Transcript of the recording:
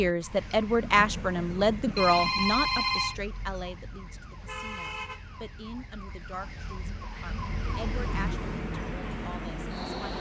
years that Edward Ashburnham led the girl not up the straight alley that leads to the casino, but in under the dark trees of the park. Edward Ashburnham told all this in spite of